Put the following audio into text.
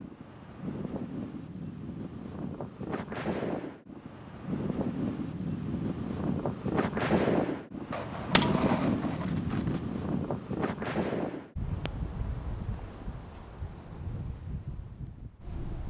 (no speech)